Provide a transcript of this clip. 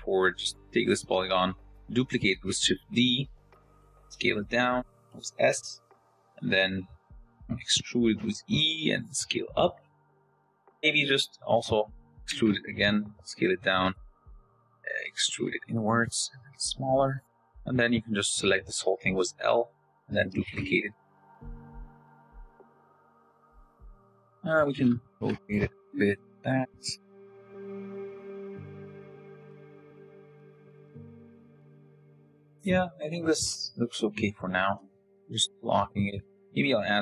port, just take this polygon, duplicate with Shift D, scale it down with S, and then extrude it with E and scale up. Maybe just also extrude it again, scale it down, extrude it inwards, and then smaller. And then you can just select this whole thing with L and then duplicate it. We can rotate it with that. Yeah, I think this looks okay for now. Just locking it. Maybe I'll add